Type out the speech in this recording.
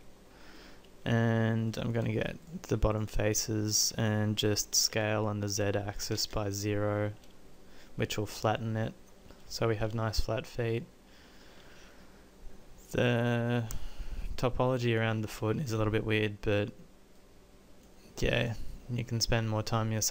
And I'm going to get the bottom faces and just scale on the Z-axis by 0, which will flatten it so we have nice flat feet. The topology around the foot is a little bit weird, but yeah, you can spend more time yourself